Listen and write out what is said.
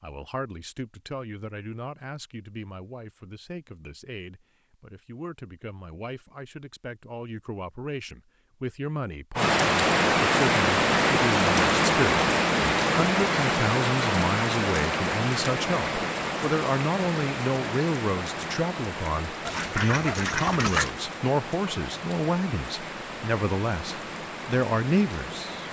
I will hardly stoop to tell you that I do not ask you to be my wife for the sake of this aid, but if you were to become my wife, I should expect all your cooperation, with your money, possibly, but certainly with your mother's spirit. Hundreds and thousands of miles away from any such help, for there are not only no railroads to travel upon, but not even common roads, nor horses, nor wagons. Nevertheless, there are neighbors,